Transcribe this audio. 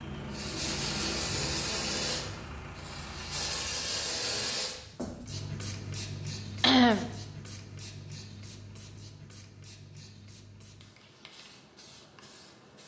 (no speech)